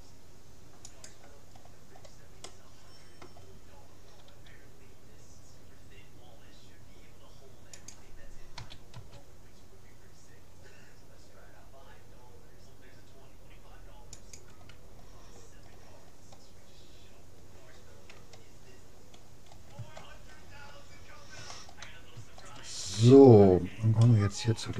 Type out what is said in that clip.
So, dann kommen wir jetzt hier zu